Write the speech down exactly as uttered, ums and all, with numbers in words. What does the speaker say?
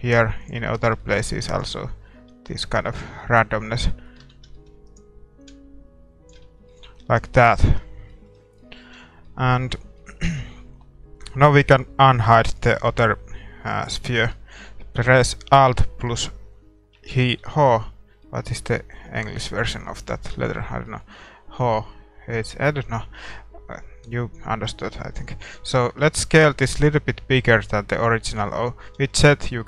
here in other places also this kind of randomness like that. And now we can unhide the other uh, sphere. Press Alt plus H. What is the English version of that letter? I don't know. H. H. I don't know. Uh, you understood, I think. So let's scale this a little bit bigger than the original O. With Z you